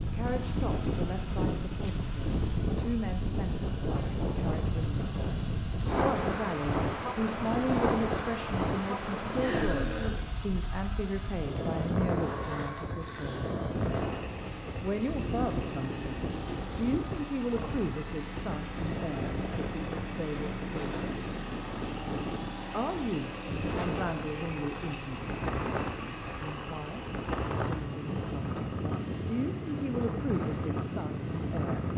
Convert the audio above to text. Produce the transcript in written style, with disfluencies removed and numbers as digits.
The carriage stopped at the left side of the portico. Two men presented themselves as the carriage waited. Throughout the rally, he, smiling with an expression of the most sincere joy, seemed amply repaid by a mere look from Monte Cristo. "When your father comes here, do you think he will approve of his son and heir sitting so slowly at the table? Are you and Randall Linley intimate?" he inquired, smoothing his moustache. "Do you think he will approve of his son and heir